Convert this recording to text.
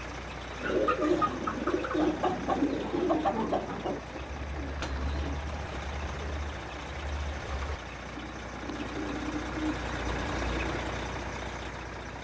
(no speech)